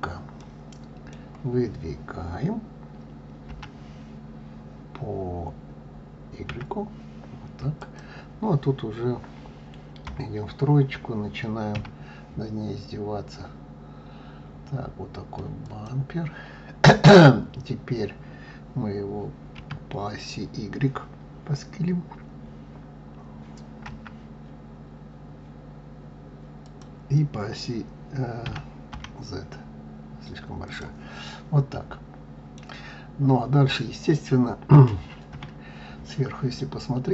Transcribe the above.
выдвигаем по Y. Вот так. Ну а тут уже идем в троечку, начинаем над ней издеваться. Так, вот такой бампер. Теперь мы его по оси Y поскилим. И по оси Z. Слишком большой. Вот так. Ну а дальше, естественно, сверху, если посмотреть,